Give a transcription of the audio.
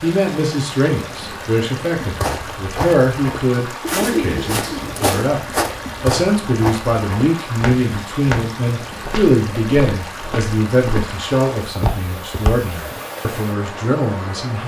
He met Mrs. Strenuous, which affected her. With her, he could, on occasions, flirt up. A sense produced by the mute communion between them and really beginning as the event was the show of something extraordinary. Therefore, his adrenaline was